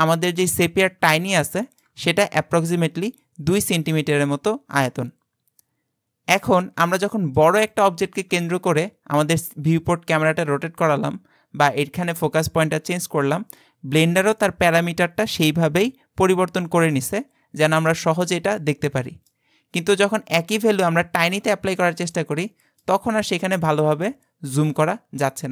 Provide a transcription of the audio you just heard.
আমাদের যে সেপিয়ার টাইনি আছে সেটা অ্যাপ্রক্সিমেটলি 2 সেন্টিমিটারের মতো আয়তন। এখন আমরা যখন বড় একটা অবজেক্টকে কেন্দ্র করে আমাদের ভিউপোর্ট ক্যামেরাটা রোটেট করালাম বা এখানে ফোকাস পয়েন্টটা চেঞ্জ করলাম, ব্লেন্ডারও তার প্যারামিটারটা সেইভাবেই পরিবর্তন করে নিছে যেন আমরা সহজে এটা দেখতে পারি। কিন্তু যখন একই ভ্যালু আমরা টাইনিতে অ্যাপ্লাই করার চেষ্টা করি তখন আর সেখানে ভালোভাবে জুম করা যাচ্ছে না।